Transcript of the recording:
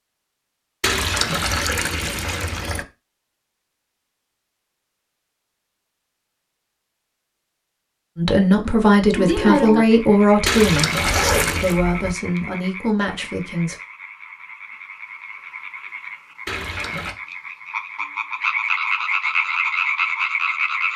And not provided with cavalry or artillery, they were but an unequal match for the king's.